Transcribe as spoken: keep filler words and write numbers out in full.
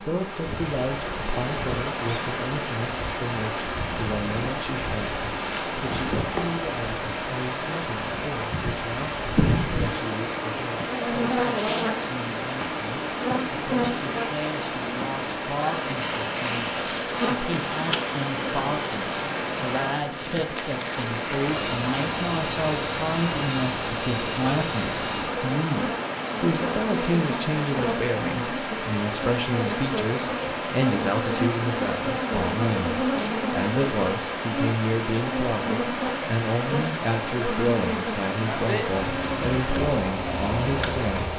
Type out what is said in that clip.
तो sexy guys find करो वो तो any sense so much to learn much is fun. So she can see the and nothing is there which are actually he's asking Falcon that I could get some food and make myself kind enough to give presents. Hmm. Whose simultaneous changing of bearing and the expression of his features and his altitude in the saddle while running. As it was, he came near being throttled, and only after throwing aside his rifle and throwing all his strength